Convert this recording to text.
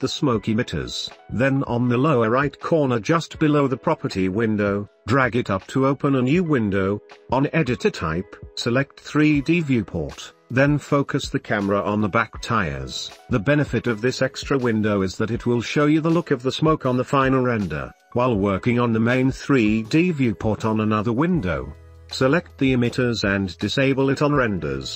the smoke emitters. Then on the lower right corner just below the property window, drag it up to open a new window. On editor type, select 3D viewport, then focus the camera on the back tires. The benefit of this extra window is that it will show you the look of the smoke on the final render, while working on the main 3D viewport on another window. Select the emitters and disable it on renders.